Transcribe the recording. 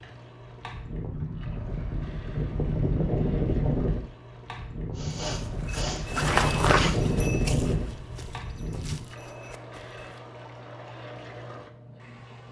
(no speech)